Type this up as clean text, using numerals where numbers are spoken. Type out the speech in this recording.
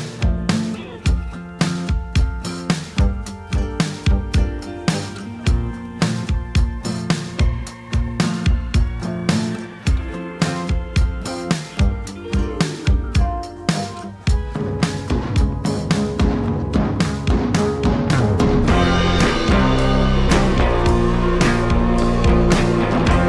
(no speech)